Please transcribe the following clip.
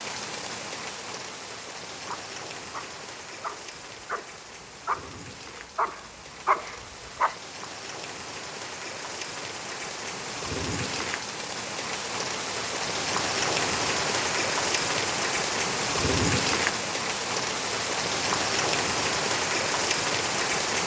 (no speech)